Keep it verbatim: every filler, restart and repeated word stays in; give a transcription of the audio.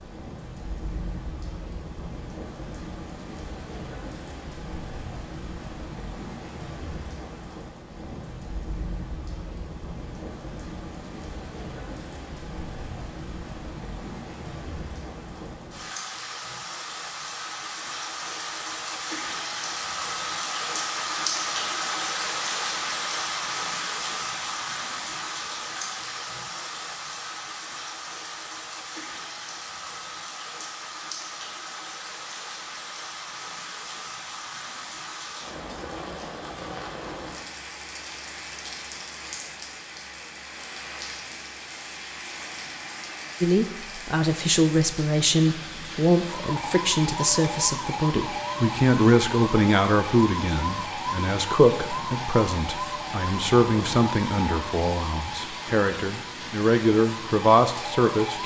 Artificial respiration, warmth and friction to the surface of the body. We can't risk opening out our food again, and as cook, at present, I am serving something under four allowance. Character: irregular, crevassed surface,